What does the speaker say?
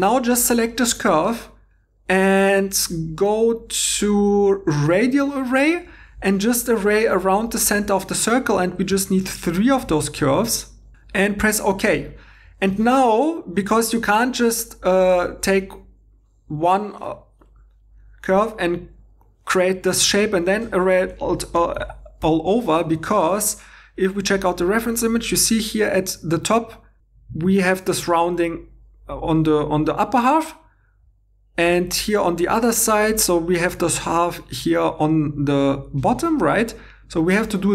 Now just select this curve and go to radial array and just array around the center of the circle, and we just need 3 of those curves, and press OK. And now, because you can't just take one curve and create this shape and then array it all over, because if we check out the reference image, you see here at the top we have this rounding on the upper half, and here on the other side, so we have this half here on the bottom, right? So we have to do